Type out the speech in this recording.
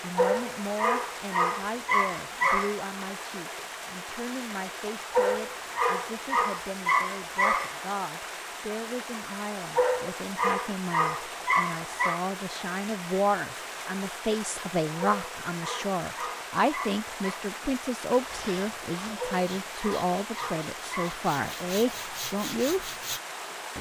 A moment more, and a light air blew on my cheek, and turning my face to it, as if it had been the very breath of God, there was an island within half a mile, and I saw the shine of water on the face of a rock on the shore. I think Mr. Quintus Oakes here is entitled to all the credit so far, eh? Don't you?